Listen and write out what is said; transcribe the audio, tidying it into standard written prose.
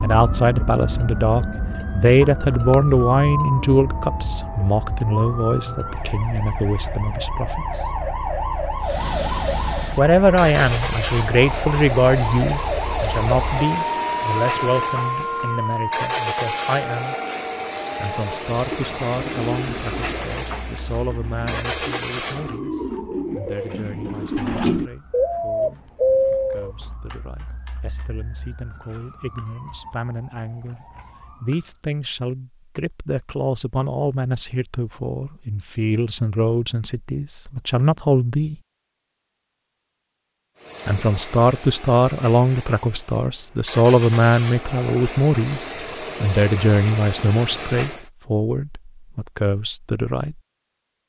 And outside the palace in the dark, they that had borne the wine in jeweled cups mocked in low voice at the king and at the wisdom of his prophets. Wherever I am, I shall gratefully regard you, and shall not be the less welcomed in America, because I am, and from star to star along the tapestries, the soul of a man wrestling with motives, and there the journey lies not straight forward, but curves to the right. Pestilence, heat and cold, ignorance, famine and anger, these things shall grip their claws upon all men as heretofore, in fields and roads and cities, but shall not hold thee. And from star to star along the track of stars, the soul of a man may travel with more ease, and there the journey lies no more straight forward, but curves to the right.